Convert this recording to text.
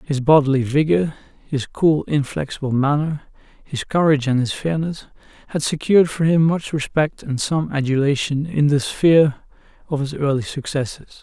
his bodily vigor, his cool, inflexible manner, his courage and his fairness had secured for him much respect and some adulation in the sphere of his early successes.